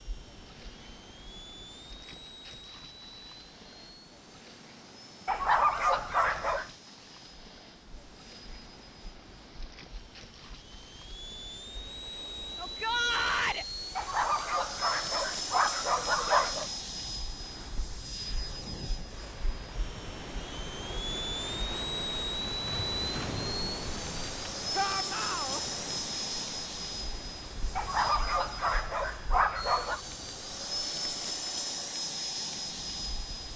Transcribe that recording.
(no speech)